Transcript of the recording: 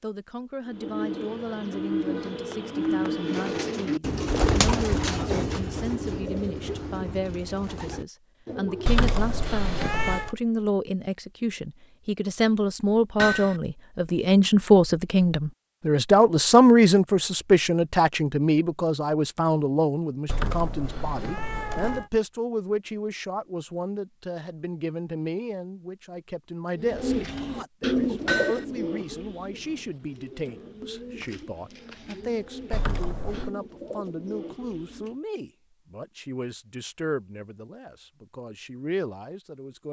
Though the Conqueror had divided all the lands of England into 60,000 knights apiece, the number of these was insensibly diminished by various artifices; and the king at last found that, by putting the law in execution, he could assemble a small part only of the ancient force of the kingdom. There is doubtless some reason for suspicion attaching to me, because I was found alone with Mr. Compton's body, and the pistol with which he was shot was one that had been given to me, and which I kept in my desk. But there is no earthly reason why she should be detained, she thought, that they expect to open up a fund of new clues through me. But she was disturbed nevertheless, because she realized that it was going